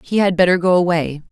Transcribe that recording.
He had better go away.